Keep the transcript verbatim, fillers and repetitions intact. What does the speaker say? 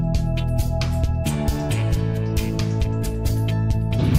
(no speech)